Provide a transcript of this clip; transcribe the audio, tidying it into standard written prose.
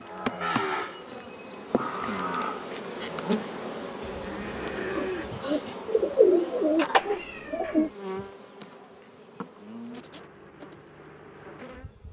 (no speech)